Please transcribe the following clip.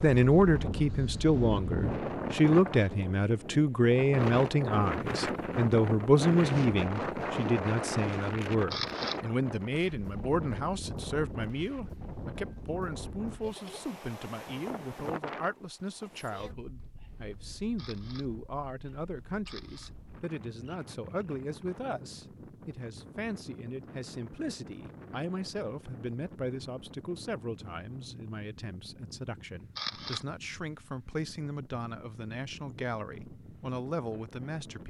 Then, in order to keep him still longer, she looked at him out of 2 grey and melting eyes, and though her bosom was heaving, she did not say another word. And when the maid in my boarding house had served my meal, I kept pouring spoonfuls of soup into my ear with all the artlessness of childhood. I have seen the new art in other countries, but it is not so ugly as with us. It has fancy and it has simplicity. I myself have been met by this obstacle several times in my attempts at seduction. Does not shrink from placing the Madonna of the National Gallery on a level with the masterpiece